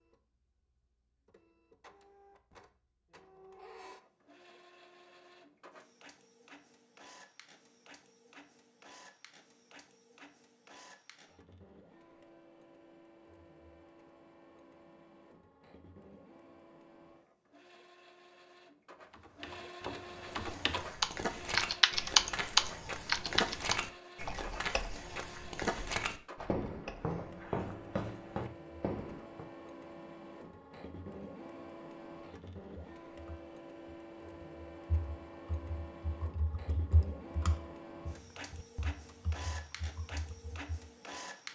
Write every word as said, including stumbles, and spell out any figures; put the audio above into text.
(no speech)